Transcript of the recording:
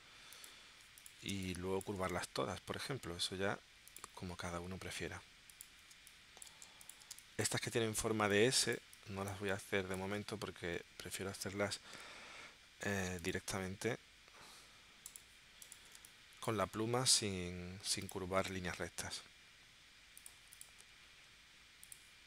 y luego curvarlas todas, por ejemplo. Eso ya como cada uno prefiera. Estas que tienen forma de S no las voy a hacer de momento porque prefiero hacerlas directamente con la pluma sin curvar líneas rectas.